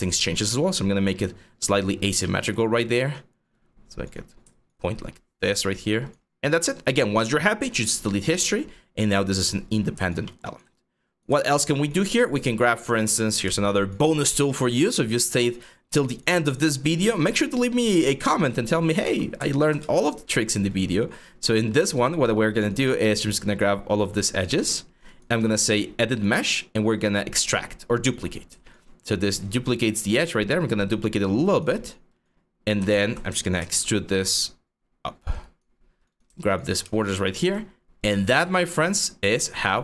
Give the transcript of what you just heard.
things changes as well. So I'm going to make it slightly asymmetrical right there. So I could point like this right here. And that's it. Again, once you're happy, just delete history. And now this is an independent element. What else can we do here? We can grab, for instance, here's another bonus tool for you. So if you stayed till the end of this video, make sure to leave me a comment and tell me, hey, I learned all of the tricks in the video. So in this one, what we're going to do is we're just going to grab all of these edges. I'm going to say edit mesh, and we're going to extract or duplicate. So this duplicates the edge right there. I'm going to duplicate it a little bit. And then I'm just going to extrude this up. Grab this borders right here. And that, my friends, is how